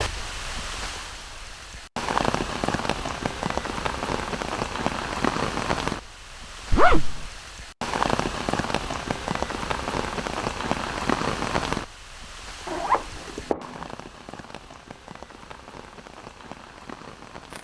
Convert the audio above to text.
(no speech)